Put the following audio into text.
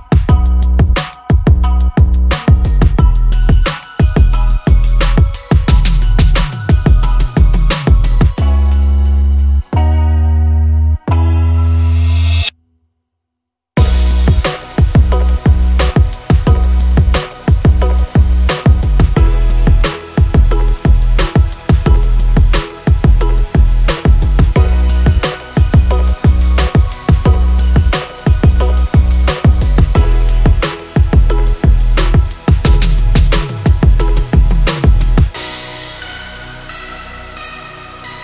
(no speech)